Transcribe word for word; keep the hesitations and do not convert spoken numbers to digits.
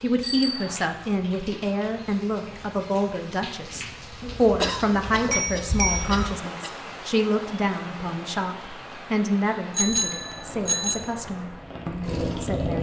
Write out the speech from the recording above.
She would heave herself in with the air and look of a vulgar duchess, for, from the height of her small consciousness, she looked down upon the shop, and never entered it save as a customer, said Mary.